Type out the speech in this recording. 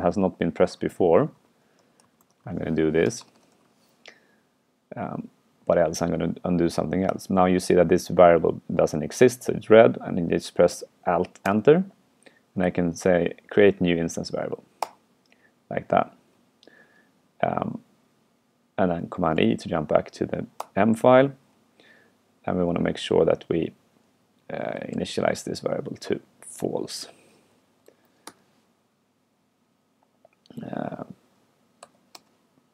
has not been pressed before. I'm going to do this. What else? I'm going to undo something else. Now you see that this variable doesn't exist, so it's red, and then just press Alt-Enter, and I can say create new instance variable, like that. And then Command E to jump back to the M file, and we want to make sure that we initialize this variable to false.